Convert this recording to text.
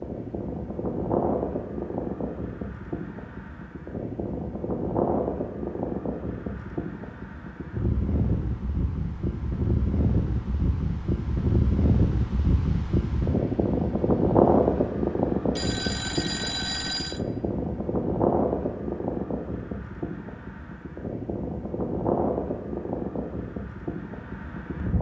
(no speech)